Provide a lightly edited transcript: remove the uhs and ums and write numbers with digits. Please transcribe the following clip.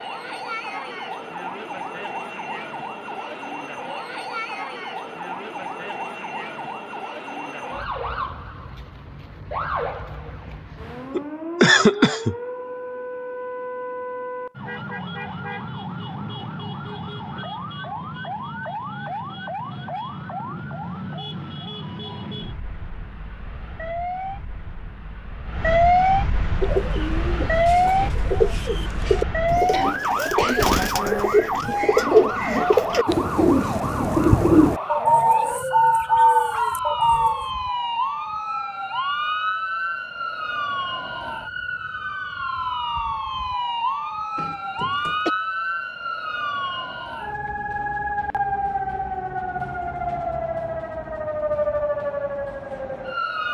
(no speech)